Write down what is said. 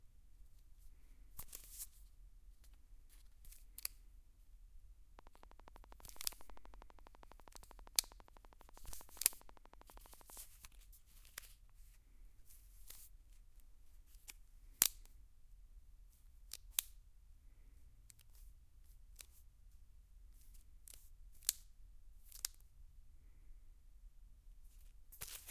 (no speech)